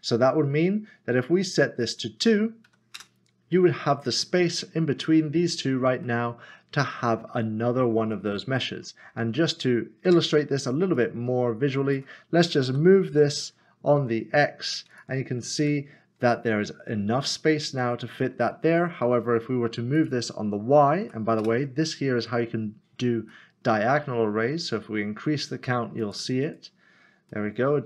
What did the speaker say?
So that would mean that if we set this to 2, you would have the space in between these two right now to have another one of those meshes. And just to illustrate this a little bit more visually, let's just move this on the X, and you can see that there is enough space now to fit that there. However, if we were to move this on the Y, and by the way, this here is how you can do diagonal arrays. So if we increase the count, you'll see it. There we go.